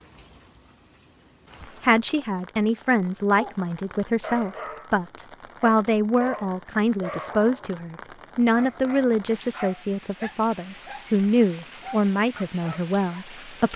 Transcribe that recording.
had she had any friends like-minded with herself. But, while they were all kindly disposed to her, none of the religious associates of her father, who knew, or might have known her well, approved